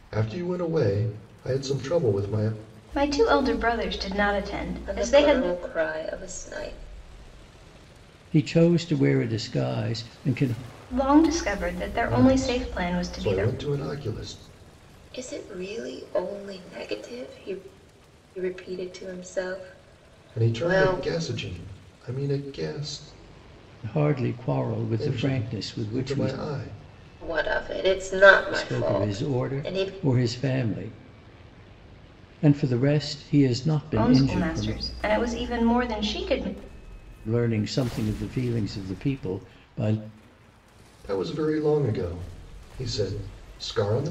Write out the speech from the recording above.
After you went away, I had some trouble with my... My 2 elder brothers did not attend, as they had no cry of a snipe. He chose to wear a disguise and could long discovered that their only safe plan was to be there. I went to an oculist. Is it really only negative? He repeated to himself. And he tried a gasogen. I mean a gas. Hardly quarreled with the frankness with which my eye. What of it? It's not my fault. Spoke of his order or his family. And for the rest, he has not been injured. Schoolmasters, and it was even more than she could. Learning something of the feelings of the people by... That was very long ago, he said. Scar on the